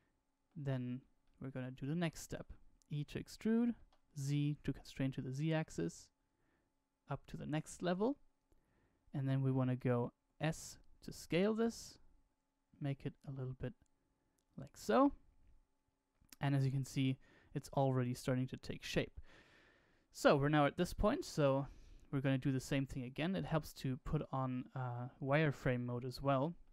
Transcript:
Then we're going to do the next step. E to extrude, Z to constrain to the Z-axis, up to the next level. And then we want to go S to scale this, make it a little bit like so. And as you can see, it's already starting to take shape. So we're now at this point, so we're going to do the same thing again. It helps to put on wireframe mode as well,